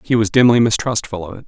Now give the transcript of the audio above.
He was dimly mistrustful of it.